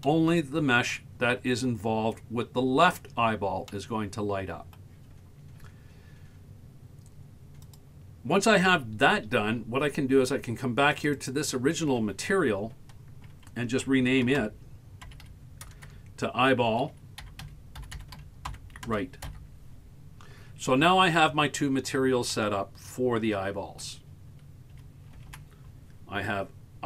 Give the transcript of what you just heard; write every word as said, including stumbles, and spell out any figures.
only the mesh that is involved with the left eyeball is going to light up. Once I have that done, what I can do is I can come back here to this original material and just rename it to eyeball right. So now I have my two materials set up for the eyeballs. I have